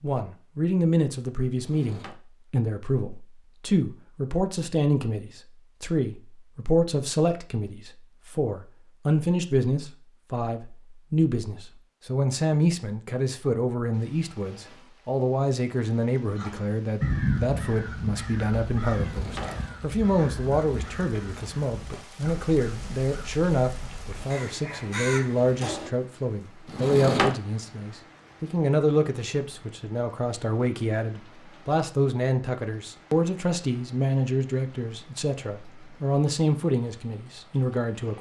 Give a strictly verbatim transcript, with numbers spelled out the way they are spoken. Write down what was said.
one. Reading the minutes of the previous meeting and their approval. two. Reports of standing committees. three. Reports of select committees. four. Unfinished business. five. New business. So when Sam Eastman cut his foot over in the Eastwoods, all the wiseacres in the neighborhood declared that that foot must be done up in powder post. For a few moments the water was turbid with the smoke, but when it cleared, there, sure enough, were five or six of the very largest trout floating, belly outwards against the ice. Taking another look at the ships which had now crossed our wake, he added, "Blast those Nantucketers. Boards of trustees, managers, directors, et cetera are on the same footing as committees in regard to a